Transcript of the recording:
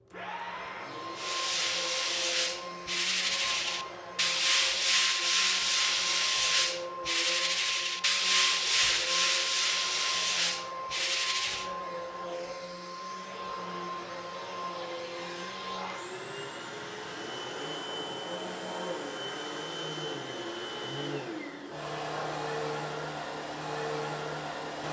(no speech)